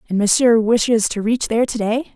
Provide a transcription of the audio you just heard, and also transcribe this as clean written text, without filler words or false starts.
And Monsieur wishes to reach there today?